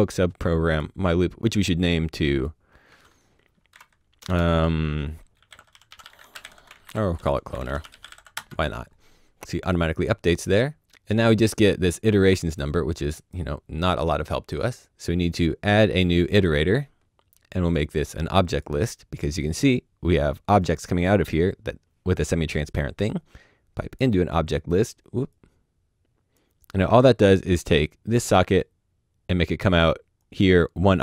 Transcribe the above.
subprogram myloop, which we should name to, or we'll call it cloner. Why not? See, automatically updates there. And now we just get this iterations number, which is, not a lot of help to us. So we need to add a new iterator, and we'll make this an object list, because you can see we have objects coming out of here that with a semi-transparent thing. Pipe into an object list. Whoop. And now all that does is take this socket and make it come out here one